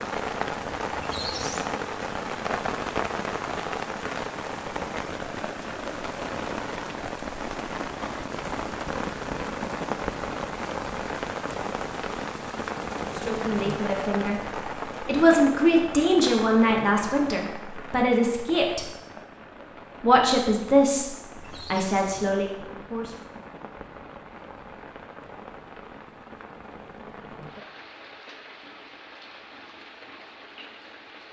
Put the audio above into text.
Beneath my finger. It was in great danger one night last winter, but it escaped. What ship is this? I said slowly, hoarse.